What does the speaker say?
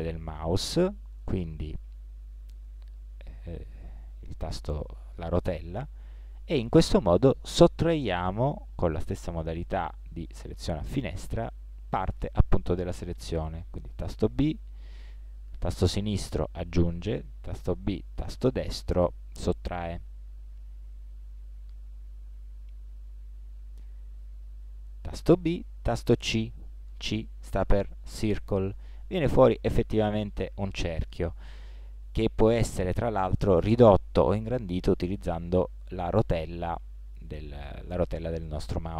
del mouse, quindi il tasto, la rotella, e in questo modo sottraiamo, con la stessa modalità di selezione a finestra, parte appunto della selezione. Quindi tasto B, tasto sinistro aggiunge, tasto B, tasto destro sottrae. Tasto B, tasto C, C sta per circle, viene fuori effettivamente un cerchio che può essere tra l'altro ridotto o ingrandito utilizzando la rotella del nostro mouse.